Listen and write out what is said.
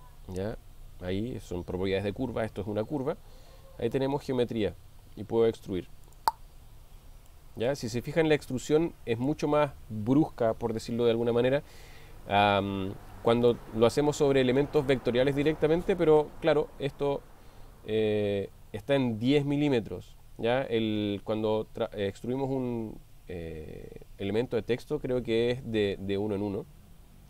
¿ya? Ahí son propiedades de curva, esto es una curva. Ahí tenemos geometría y puedo extruir. ¿Ya? Si se fijan, la extrusión es mucho más brusca, por decirlo de alguna manera, cuando lo hacemos sobre elementos vectoriales directamente, pero claro, esto está en 10 milímetros. ¿Ya? Cuando extruimos un elemento de texto, creo que es de 1 en 1,